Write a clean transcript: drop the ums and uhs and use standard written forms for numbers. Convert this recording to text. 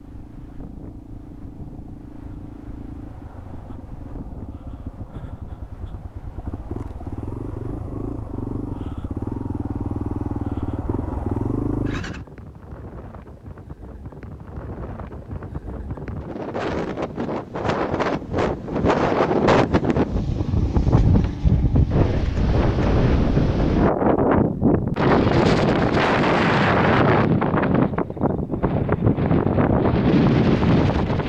(no speech)